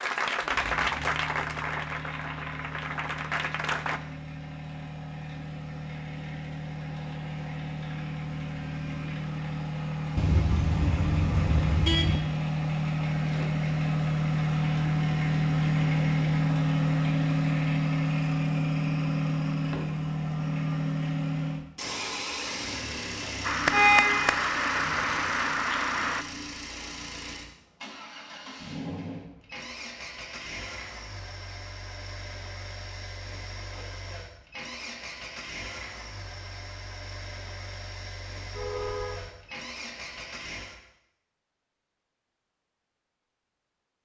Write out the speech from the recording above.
(no speech)